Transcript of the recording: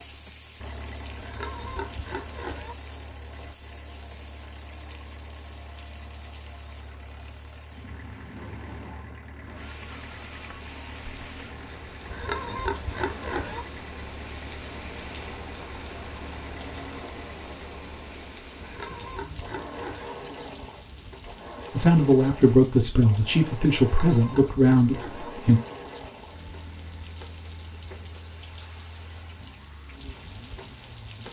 The sound of the laughter broke the spell. The chief official present looked round him.